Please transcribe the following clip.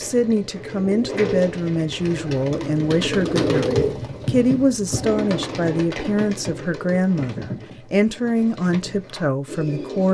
Sydney to come into the bedroom as usual and wish her good night. Kitty was astonished by the appearance of her grandmother, entering on tiptoe from the corner